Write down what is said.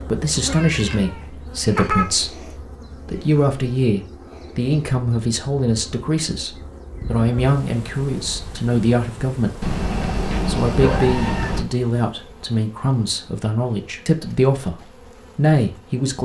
"But this astonishes me," said the prince, "that year after year the income of His Holiness decreases, but I am young and curious to know the art of government. So I beg thee to deal out to me crumbs of thy knowledge." Accepted the offer. Nay, he was glad